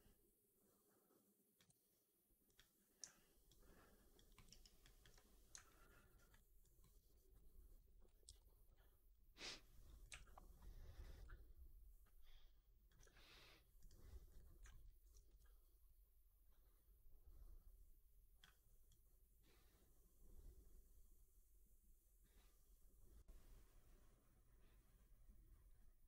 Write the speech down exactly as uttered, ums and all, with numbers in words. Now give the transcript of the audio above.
(no speech)